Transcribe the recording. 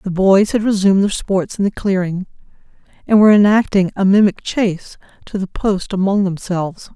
The boys had resumed their sports in the clearing, and were enacting a mimic chase to the post among themselves.